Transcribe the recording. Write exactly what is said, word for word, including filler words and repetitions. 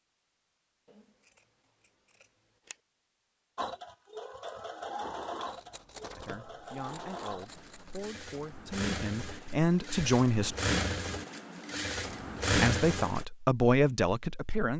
Young and old, poured forth to meet him and to join his as they thought, a boy of delicate appearance